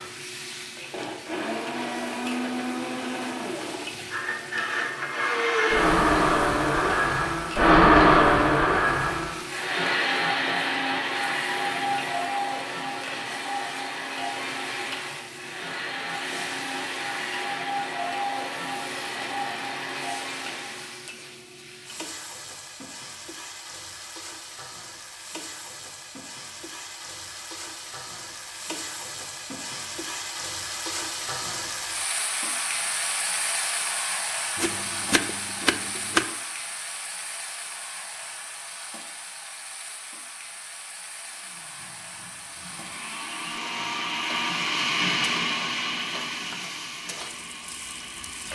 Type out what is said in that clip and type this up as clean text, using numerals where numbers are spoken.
(no speech)